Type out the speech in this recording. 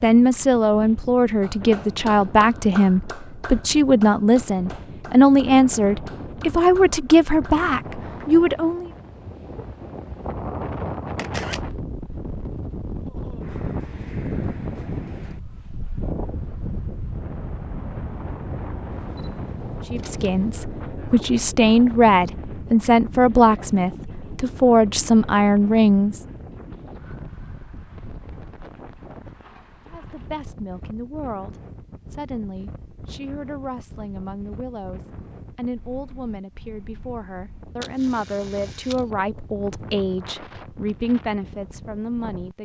Then Masilo implored her to give the child back to him, but she would not listen, and only answered, "If I were to give her back, you would only..." sheepskins, which she stained red and sent for a blacksmith to forge some iron rings. "It has the best milk in the world." Suddenly she heard a rustling among the willows, and an old woman appeared before her. Her father and mother lived to a ripe old age, reaping benefits from the money the